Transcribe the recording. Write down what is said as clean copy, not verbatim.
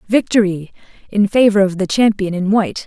Victory in favor of the champion in white.